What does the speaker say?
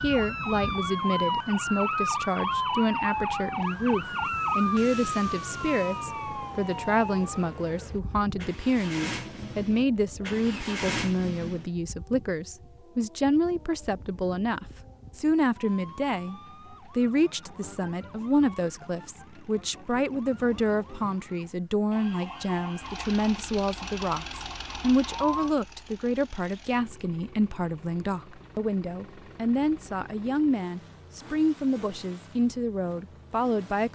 Here, light was admitted and smoke discharged through an aperture in the roof, and here the scent of spirits, for the traveling smugglers who haunted the Pyrenees had made this rude people familiar with the use of liquors, was generally perceptible enough. Soon after midday, they reached the summit of one of those cliffs, which, bright with the verdure of palm trees, adorn like gems the tremendous walls of the rocks, and which overlooked the greater part of Gascony and part of Languedoc. A window, and then saw a young man spring from the bushes into the road, followed by a